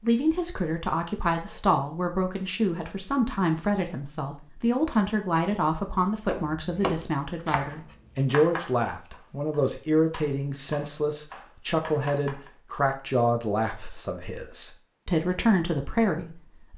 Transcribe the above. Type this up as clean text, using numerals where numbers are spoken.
Leaving his critter to occupy the stall where Broken Shoe had for some time fretted himself, the old hunter glided off upon the footmarks of the dismounted rider. And George laughed, one of those irritating, senseless, chuckle-headed, crack-jawed laughs of his. It had returned to the prairie.